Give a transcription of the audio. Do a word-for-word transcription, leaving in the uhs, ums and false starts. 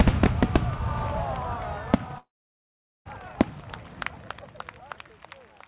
(no speech)